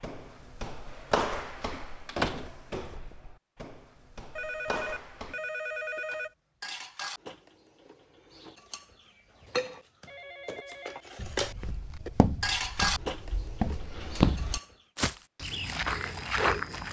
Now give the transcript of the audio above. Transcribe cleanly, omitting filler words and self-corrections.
(no speech)